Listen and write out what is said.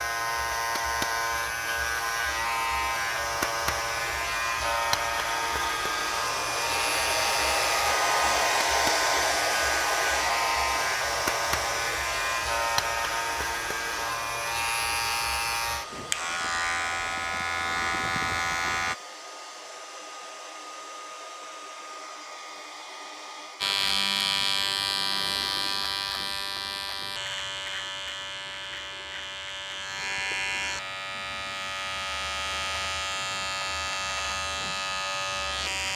(no speech)